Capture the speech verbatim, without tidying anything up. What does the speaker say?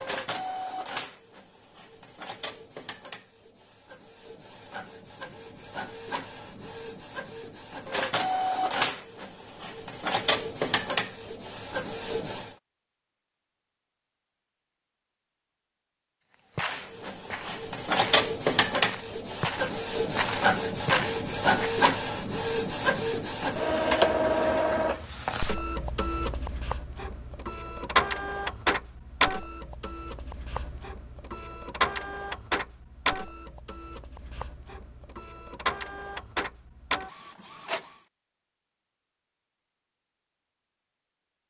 (no speech)